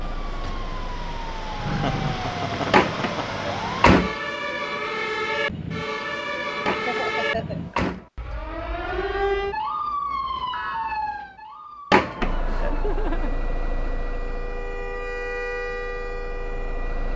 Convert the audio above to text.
(no speech)